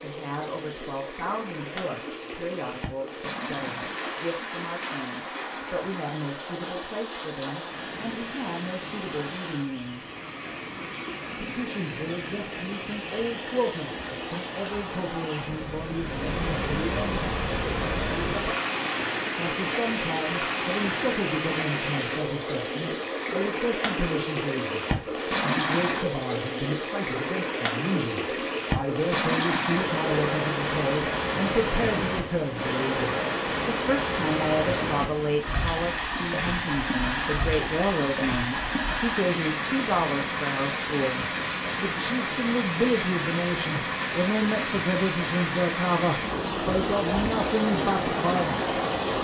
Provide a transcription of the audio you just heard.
We have over 12,000 books, periodicals, etc., gifts from our friends, but we have no suitable place for them, and we have no suitable reading room. Petitions will eject you from all quota, from every corporation, body, committee, and after some time, having settled the government's satisfaction, I requested permission to exit, and a great cabal had been excited against me in England. I therefore received my letters of recall and prepared to return to the railroad. The first time I ever saw the late Hollis P. Huntington, the great railroad man, he gave me $2 for our school. The chiefs and nobility of the nation, when they met together to drink their kava, spoke of nothing but fudge.